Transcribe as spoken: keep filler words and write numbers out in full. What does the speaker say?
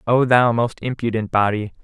O thou most impudent body,